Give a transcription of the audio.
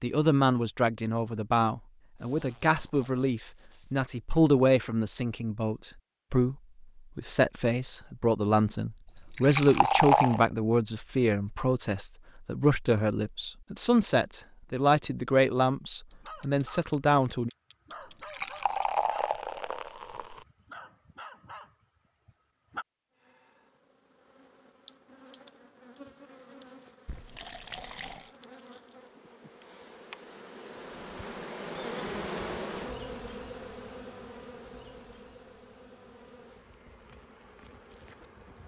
The other man was dragged in over the bow, and with a gasp of relief, Natty pulled away from the sinking boat. Prue, with set face, had brought the lantern, resolutely choking back the words of fear and protest that rushed to her lips. At sunset, they lighted the great lamps and then settled down to